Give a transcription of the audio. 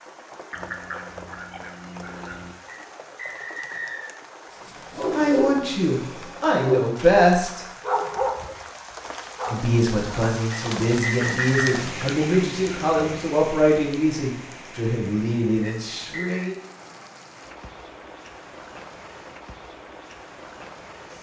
I want you. I know best. The bees went buzzing so busy and busy, and the ridges and columns so upright and easy, stood him leaning and straight.